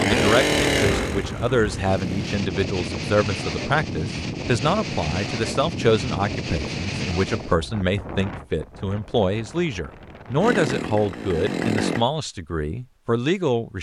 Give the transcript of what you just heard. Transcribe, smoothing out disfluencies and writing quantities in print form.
The direct interest which others have in each individual's observance of the practice does not apply to the self-chosen occupations in which a person may think fit to employ his leisure, nor does it hold good in the smallest degree for legal